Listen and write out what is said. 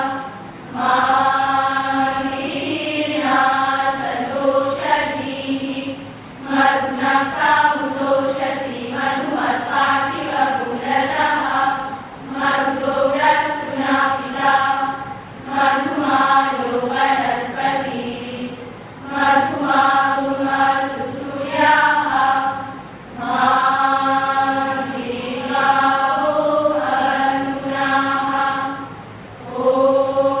(no speech)